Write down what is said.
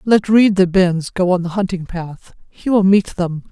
Let Reed the Binns go on the hunting path. He will meet them